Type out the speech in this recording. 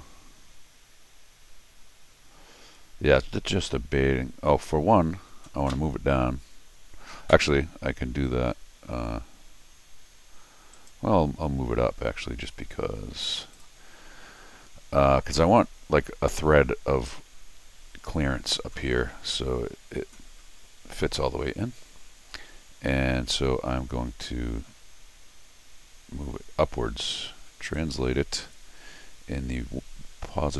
Yeah, it's just a bearing. Oh, for one, I want to move it down. Actually, I can do that. Well, I'll move it up actually, just because I want like a thread of clearance up here so it fits all the way in. And so I'm going to move it upwards, translate it in the positive